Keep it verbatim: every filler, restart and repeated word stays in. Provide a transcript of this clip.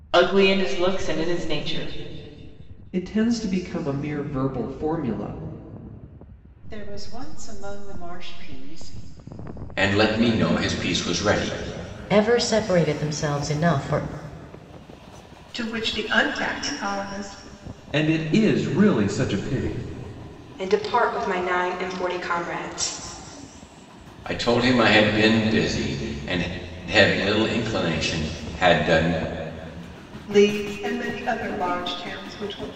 ugly in his looks and in his nature. It tends to become a mere verbal formula. There was once among the marsh peas. And let me know his piece was ready. Ever separated themselves enough for... To which the untaxed colonist. And it is really such a pity. And depart with my nine and forty comrades. I told him I had been busy, and having little inclination, had done... Leeds and many other large towns which will